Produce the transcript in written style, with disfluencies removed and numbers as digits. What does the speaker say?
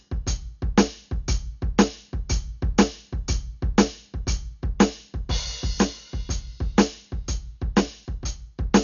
(no speech)